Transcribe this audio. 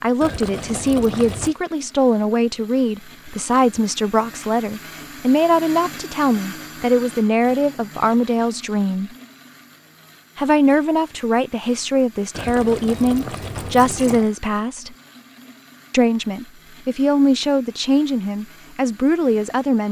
I looked at it to see what he had secretly stolen away to read, besides Mr. Brock's letter, and made out enough to tell me that it was the narrative of Armadale's dream. Have I nerve enough to write the history of this terrible evening, just as it has passed? Estrangement, if he only showed the change in him as brutally as other men